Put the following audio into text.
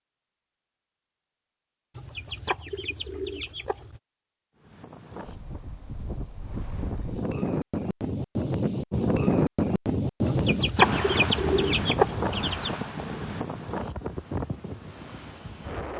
(no speech)